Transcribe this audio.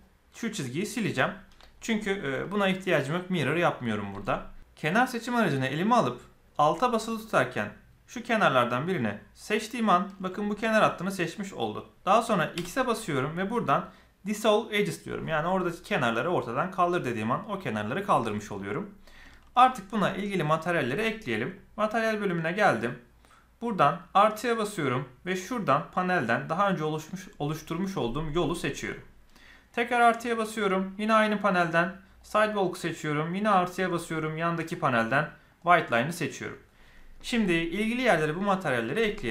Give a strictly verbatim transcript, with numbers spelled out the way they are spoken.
Şu çizgiyi sileceğim. Çünkü buna ihtiyacım yok. Mirror yapmıyorum burada. Kenar seçim aracını elime alıp alta basılı tutarken şu kenarlardan birini seçtiğim an bakın bu kenar hattını seçmiş oldu. Daha sonra X'e basıyorum ve buradan Dissolve Edges diyorum. Yani oradaki kenarları ortadan kaldır dediğim an o kenarları kaldırmış oluyorum. Artık buna ilgili materyalleri ekleyelim. Materyal bölümüne geldim. Buradan artıya basıyorum ve şuradan panelden daha önce oluşmuş, oluşturmuş olduğum yolu seçiyorum. Tekrar artıya basıyorum. Yine aynı panelden Sidewalk'u seçiyorum. Yine artıya basıyorum. Yandaki panelden White Line'ı seçiyorum. Şimdi ilgili yerlere bu materyalleri ekleyelim.